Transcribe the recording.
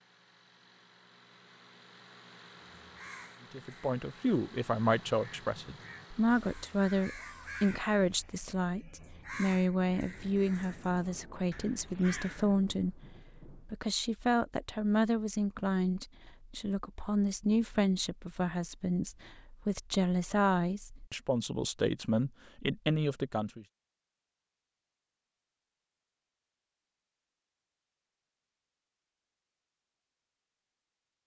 Scientific point of view, if I might so express it. Margaret rather encouraged this slight, merry way of viewing her father's acquaintance with Mr. Thornton, because she felt that her mother was inclined to look upon this new friendship of her husband's with jealous eyes. Responsible statesman in any of the countries.